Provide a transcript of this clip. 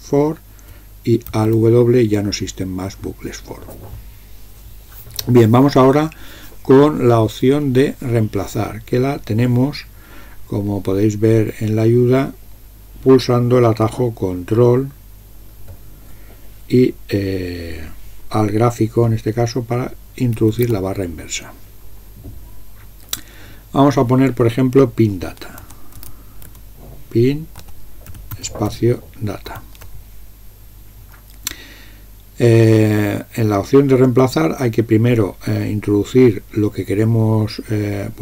for, y al W ya no existen más bucles for. Bien, vamos ahora con la opción de reemplazar, que la tenemos, como podéis ver en la ayuda, pulsando el atajo control y al gráfico, en este caso, para introducir la barra inversa. Vamos a poner, por ejemplo, pin data, pin espacio data. En la opción de reemplazar hay que primero introducir lo que queremos